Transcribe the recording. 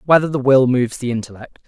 whether the will moves the intellect.